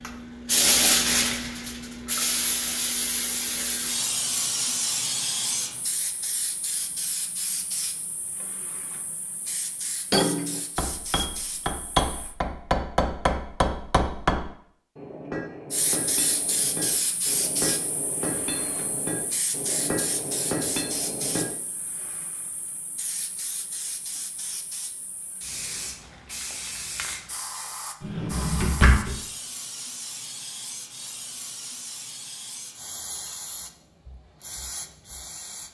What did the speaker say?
(no speech)